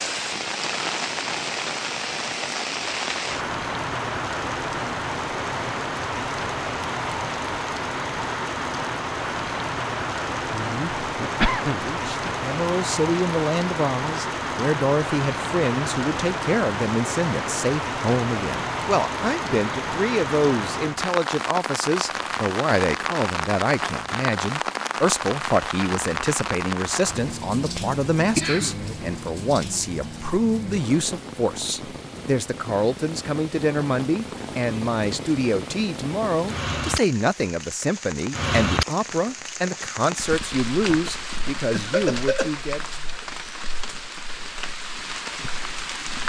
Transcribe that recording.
Reached the Emerald City in the Land of Oz, where Dorothy had friends who would take care of them and send them safe home again. Well, I've been to 3 of those intelligent offices, though why they call them that I can't imagine. Erskine thought he was anticipating resistance on the part of the Masters, and for once he approved the use of force. There's the Carltons coming to dinner Monday, and my studio tea tomorrow, to say nothing of the symphony, and the opera, and the concerts you'd lose because you were too dead.